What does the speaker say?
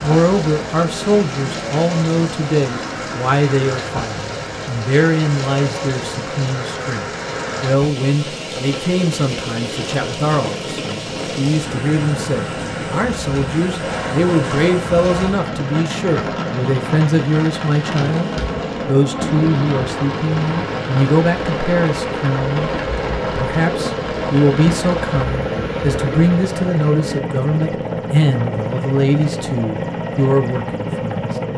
Moreover, our soldiers all know today why they are fighting, and therein lies their supreme strength. Well, when they came sometimes to chat with our officers, we used to hear them say, "Our soldiers, they were brave fellows enough to be sure. Were they friends of yours, my child? Those two who are sleeping now? When you go back to Paris, Colonel, perhaps you will be so kind as to bring this to the notice of government and of all the ladies, too, who are working for us.